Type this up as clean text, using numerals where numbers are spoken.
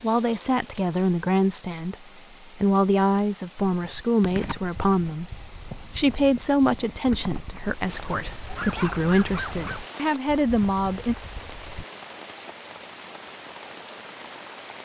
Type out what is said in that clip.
While they sat together in the grandstand, and while the eyes of former schoolmates were upon them, she paid so much attention to her escort that he grew interested. I have headed the mob in